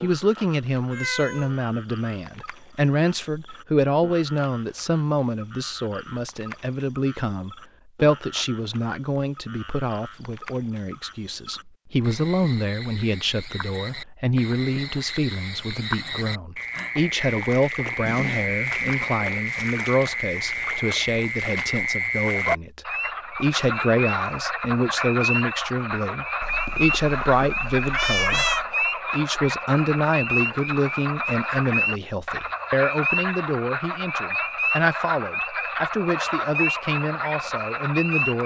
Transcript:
He was looking at him with a certain amount of demand, and Ransford, who had always known that some moment of this sort must inevitably come, felt that she was not going to be put off with ordinary excuses. He was alone there when he had shut the door, and he relieved his feelings with a deep groan. Each had a wealth of brown hair, inclining, in the girl's case, to a shade that had tints of gold in it. Each had grey eyes, in which there was a mixture of blue. Each had a bright, vivid colour. Each was undeniably good-looking and eminently healthy. Ere opening the door, he entered, and I followed, after which the others came in also, and then the door